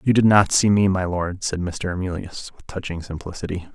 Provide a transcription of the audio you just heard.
"You did not see me, my lord," said Mr. Emilius, with touching simplicity.